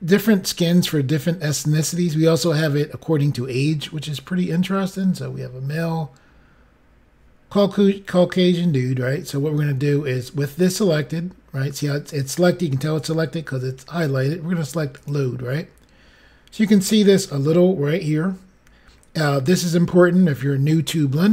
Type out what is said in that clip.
different skins for different ethnicities. We also have it according to age, which is pretty interesting. So we have a male Caucasian dude, right? So what we're going to do is with this selected, right? See how it's selected? You can tell it's selected because it's highlighted. We're going to select load, right? So you can see this a little right here. This is important if you're new to Blender.